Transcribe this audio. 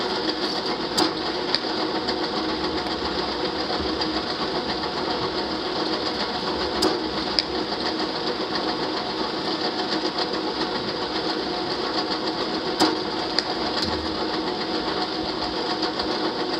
(no speech)